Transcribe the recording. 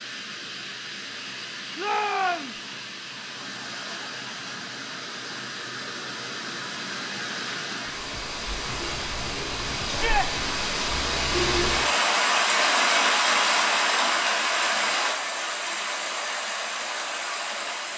(no speech)